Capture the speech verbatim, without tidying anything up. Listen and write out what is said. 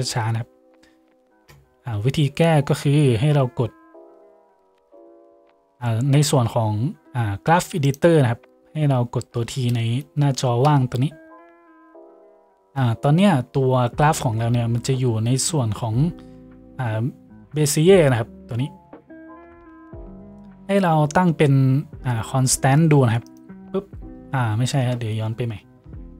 ช้านะครับวิธีแก้ก็คือให้เรากดในส่วนของกราฟ Editor นะครับให้เรากดตัวทีในหน้าจอว่างตัวนี้ตอนนี้ตัวกราฟของเราเนี่ยมันจะอยู่ในส่วนของเบซิเย่นะครับตัวนี้ให้เราตั้งเป็น constant ดูนะครับปุ๊บอ่าไม่ใช่ครับเดี๋ยวย้อนไปใหม่